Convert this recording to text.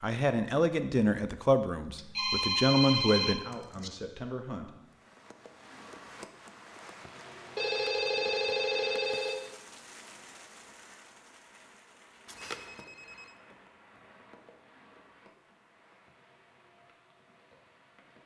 I had an elegant dinner at the club rooms with a gentleman who had been out on the September hunt.